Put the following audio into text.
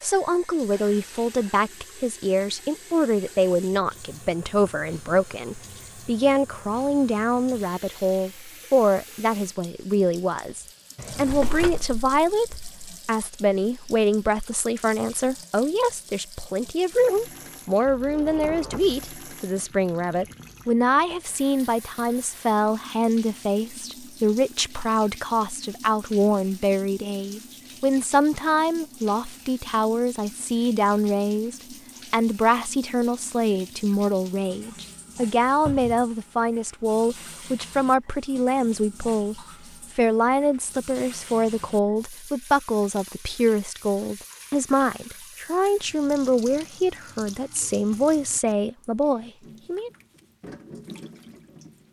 So Uncle Wiggily folded back his ears in order that they would not get bent over and broken, began crawling down the rabbit hole, for that is what it really was. "And we'll bring it to Violet?" asked Benny, waiting breathlessly for an answer. "Oh yes, there's plenty of room. More room than there is to eat," said the spring rabbit. "When I have seen by time's fell hand defaced the rich proud cost of outworn buried age, when sometime lofty towers I see down raised, and brass eternal slave to mortal rage, a gown made of the finest wool, which from our pretty lambs we pull, fair lined slippers for the cold, with buckles of the purest gold." His mind, trying to remember where he had heard that same voice say, "My boy, you mean?"